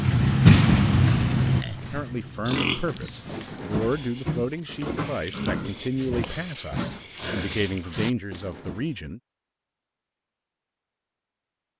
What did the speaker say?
Apparently firm of purpose, or do the floating sheets of ice that continually pass us, indicating the dangers of the region,